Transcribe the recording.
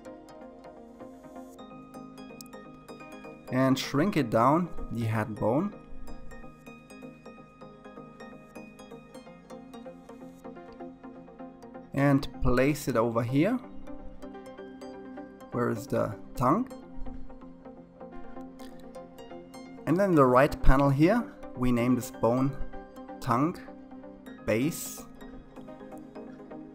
And shrink it down, the head bone. And place it over here. Where is the tongue? And then the right panel here, we name this bone tongue base.